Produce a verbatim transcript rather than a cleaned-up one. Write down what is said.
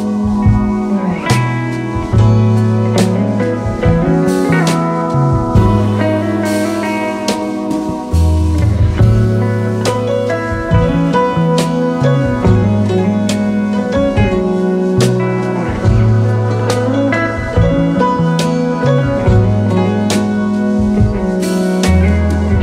(no speech)